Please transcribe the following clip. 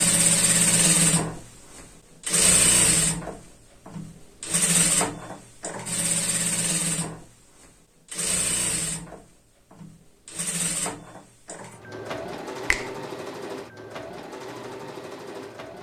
(no speech)